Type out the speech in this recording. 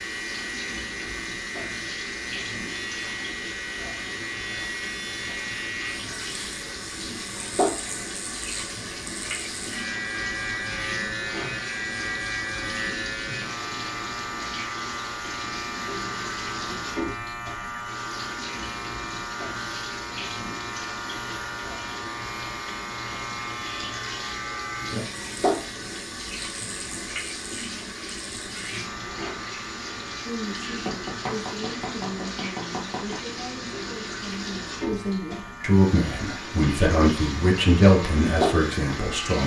To a man when fed on food rich in gelatin, as for example strong